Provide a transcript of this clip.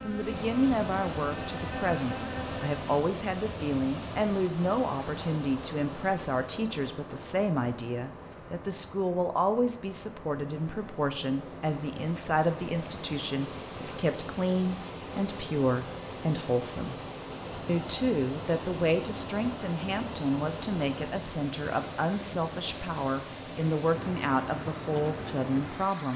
From the beginning of our work to the present, I have always had the feeling, and lose no opportunity to impress our teachers with the same idea, that the school will always be supported in proportion as the inside of the institution is kept clean and pure and wholesome. I knew, too, that the way to strengthen Hampton was to make it a center of unselfish power in the working out of the whole Southern problem.